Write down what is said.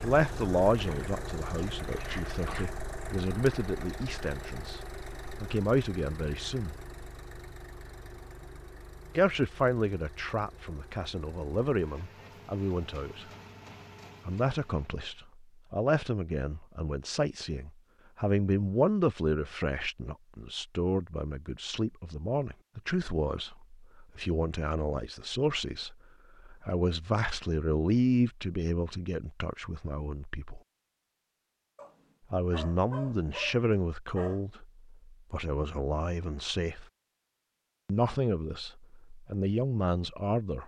left the lodge and went up to the house about 2:30, was admitted at the east entrance, and came out again very soon. Gertrude finally got a trap from the Casanova liveryman, and we went out. And that accomplished, I left him again and went sightseeing, having been wonderfully refreshed and restored by my good sleep of the morning. The truth was, if you want to analyse the sources, I was vastly relieved to be able to get in touch with my own people. I was numbed and shivering with cold, but I was alive and safe. Nothing of this, and the young man's ardour